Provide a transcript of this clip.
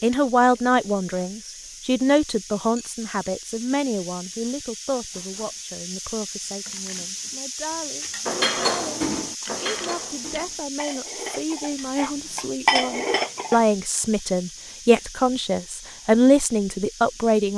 In her wild night wanderings, she had noted the haunts and habits of many a one who little thought of a watcher in the cruel forsaken woman. My darling, even after death I may not see thee, my own sweet one. Lying smitten, yet conscious, and listening to the upbraiding